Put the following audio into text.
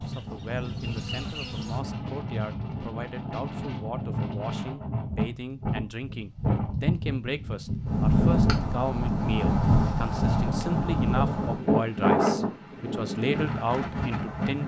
So the well in the center of the mosque courtyard provided doubtful water for washing, bathing, and drinking. Then came breakfast, our first government meal, consisting simply enough of boiled rice, which was ladled out into tin